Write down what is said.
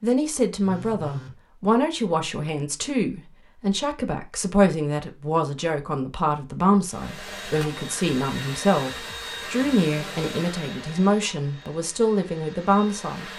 Then he said to my brother, "Why don't you wash your hands too?" And Schacabac, supposing that it was a joke on the part of the Barmecide, though he could see none himself, drew near and imitated his motion, but was still living with the Barmecide.